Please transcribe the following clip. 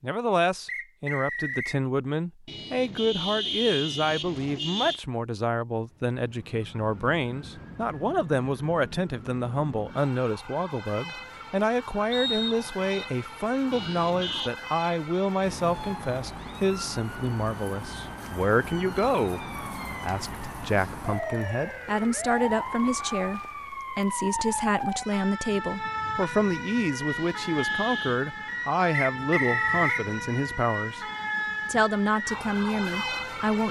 "Nevertheless," interrupted the Tin Woodman, "a good heart is, I believe, much more desirable than education or brains. Not one of them was more attentive than the humble, unnoticed Wogglebug, and I acquired in this way a fund of knowledge that I will myself confess is simply marvelous." "Where can you go?" asked Jack Pumpkinhead. Adam started up from his chair and seized his hat which lay on the table. "For from the ease with which he was conquered, I have little confidence in his powers." "Tell them not to come near me. I won't